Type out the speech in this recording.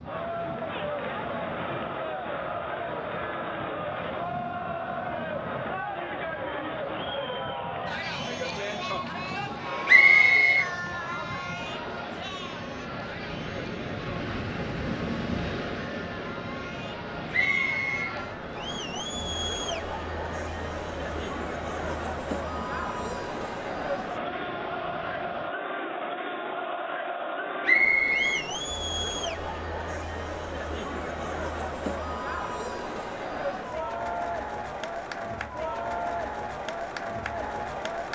(no speech)